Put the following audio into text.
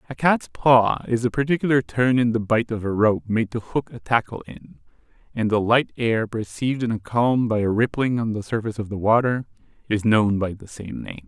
A cat's paw is a particular turn in the bight of a rope made to hook a tackle in, and the light air perceived in a calm by a rippling on the surface of the water is known by the same name.